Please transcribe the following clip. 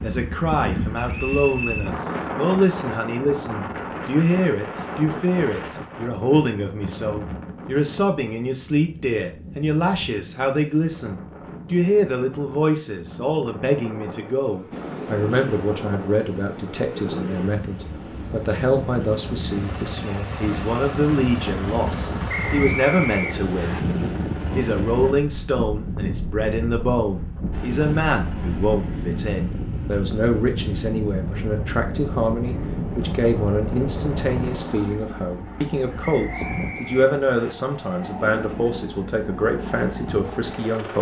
There's a cry from out the loneliness. Oh listen, honey, listen. Do you hear it? Do you fear it? You're a holding of me so. You're a sobbing in your sleep, dear, and your lashes, how they glisten. Do you hear the little voices, all a begging me to go? I remembered what I had read about detectives and their methods, but the help I thus received was small. He's one of the legion lost. He was never meant to win. He's a rolling stone, and it's bred in the bone. He's a man who won't fit in. There was no richness anywhere, but an attractive harmony which gave one an instantaneous feeling of home. Speaking of colts, did you ever know that sometimes a band of horses will take a great fancy to a frisky young colt?